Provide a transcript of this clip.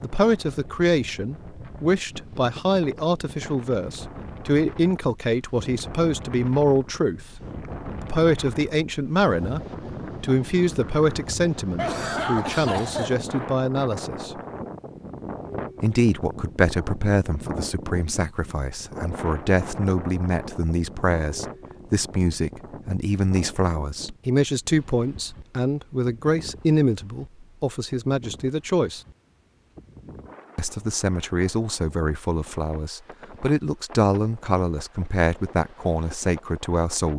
The poet of the creation wished by highly artificial verse to inculcate what he supposed to be moral truth. The poet of the ancient mariner to infuse the poetic sentiment through channels suggested by analysis. Indeed, what could better prepare them for the supreme sacrifice, and for a death nobly met than these prayers, this music, and even these flowers? He measures 2 points, and, with a grace inimitable, offers His Majesty the choice. The rest of the cemetery is also very full of flowers, but it looks dull and colourless compared with that corner sacred to our soldiers.